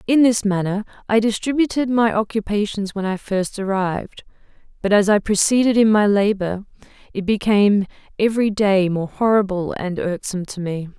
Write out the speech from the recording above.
In this manner, I distributed my occupations when I first arrived, but as I proceeded in my labor, it became every day more horrible and irksome to me.